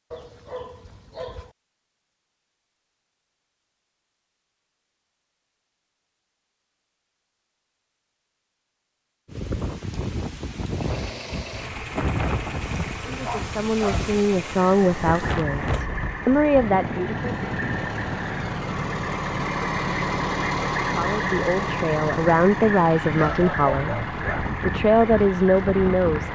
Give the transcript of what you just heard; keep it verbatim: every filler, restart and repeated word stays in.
Someone was singing a song without words. Memory of that beautiful followed the old trail around the rise of Muffin Hollow, the trail that is nobody knows